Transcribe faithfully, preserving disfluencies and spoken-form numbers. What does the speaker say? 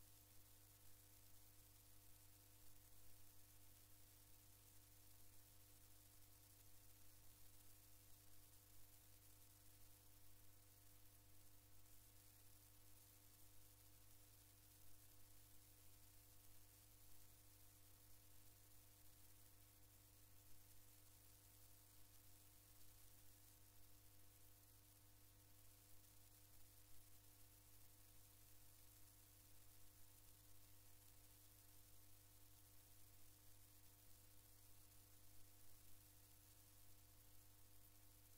(no speech)